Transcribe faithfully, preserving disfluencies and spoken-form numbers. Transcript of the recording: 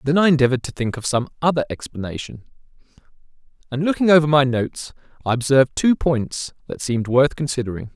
Then I endeavoured to think of some other explanation, and looking over my notes, I observed two points that seemed worth considering.